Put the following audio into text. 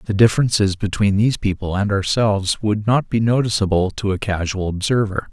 The differences between these people and ourselves would not be noticeable to a casual observer.